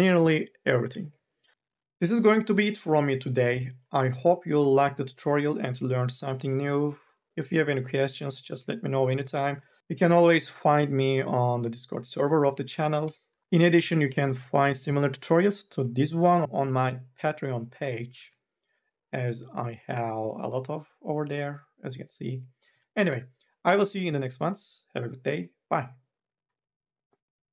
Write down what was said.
nearly everything. This is going to be it from me today. I hope you'll like the tutorial and learned something new. If you have any questions, just let me know anytime. You can always find me on the Discord server of the channel. In addition, you can find similar tutorials to this one on my Patreon page, as I have a lot of over there, as you can see. Anyway, I will see you in the next ones. Have a good day. Bye.